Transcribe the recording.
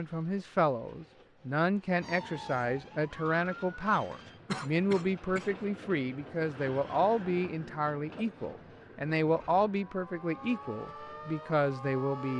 from his fellows, none can exercise a tyrannical power. Men will be perfectly free because they will all be entirely equal, and they will all be perfectly equal because they will be